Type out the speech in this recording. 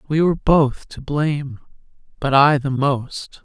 We were both to blame, but I the most.